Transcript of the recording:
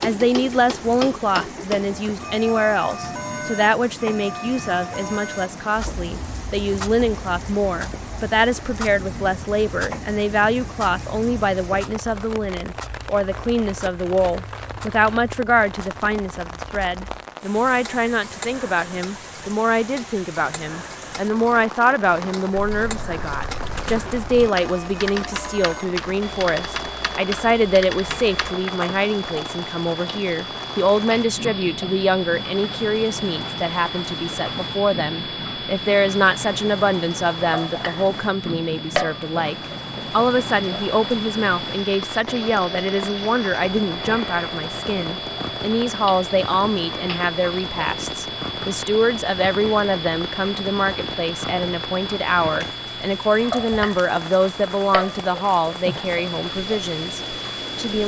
as they need less woolen cloth than is used anywhere else, so that which they make use of is much less costly. They use linen cloth more, but that is prepared with less labor, and they value cloth only by the whiteness of the linen, or the cleanness of the wool, without much regard to the fineness of the thread. The more I tried not to think about him, the more I did think about him, and the more I thought about him, the more nervous I got. Just as daylight was beginning to steal through the green forest, I decided that it was safe to leave my hiding place and come over here. The old men distribute to the younger any curious meats that happen to be set before them, if there is not such an abundance of them that the whole company may be served alike. All of a sudden he opened his mouth and gave such a yell that it is a wonder I didn't jump out of my skin. In these halls they all meet and have their repasts. The stewards of every one of them come to the marketplace at an appointed hour, and according to the number of those that belong to the hall they carry home provisions. To be